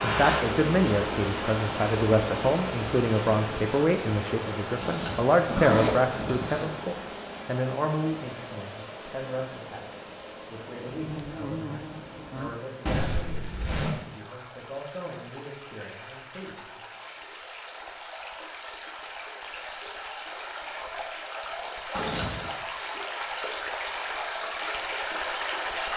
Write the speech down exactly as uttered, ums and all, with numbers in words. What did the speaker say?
In fact, a good many arcades present inside of the Wester home, including a bronze paperweight in the shape of a griffin, a large pair of brass-proof tennis sticks, and an armory and rest which we believe also in new experience and food.